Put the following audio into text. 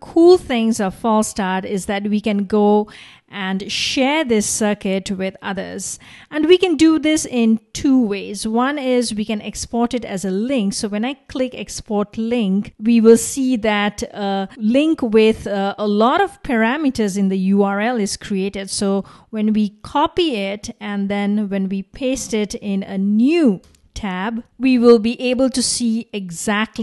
cool things of false start is that we can go and share this circuit with others. And we can do this in two ways. One is we can export it as a link. So when I click export link, we will see that a link with a lot of parameters in the URL is created. So when we copy it and then when we paste it in a new tab, we will be able to see exactly